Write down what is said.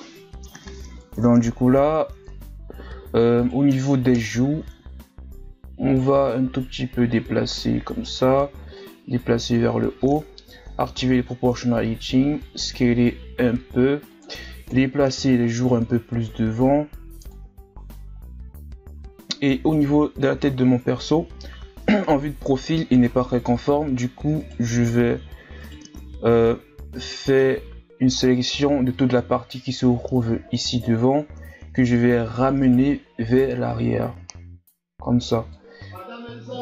Donc du coup là, au niveau des joues, on va un tout petit peu déplacer comme ça, déplacer vers le haut, activer les proportional hitching, scaler un peu, déplacer les jours un peu plus devant. Et au niveau de la tête de mon perso, en vue de profil, il n'est pas très conforme. Du coup, je vais faire une sélection de toute la partie qui se trouve ici devant, que je vais ramener vers l'arrière, comme ça.